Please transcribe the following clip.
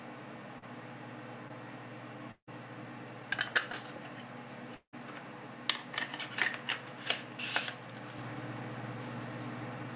(no speech)